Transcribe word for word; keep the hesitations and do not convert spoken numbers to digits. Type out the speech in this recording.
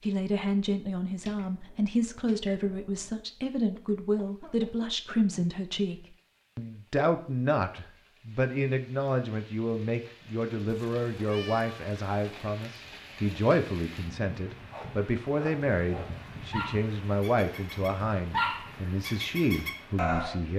He laid a hand gently on his arm, and his closed over it with such evident goodwill that a blush crimsoned her cheek. Doubt not, but in acknowledgment you will make your deliverer your wife as I have promised. He joyfully consented, but before they married, she changed my wife into a hind, and this is she whom you see here.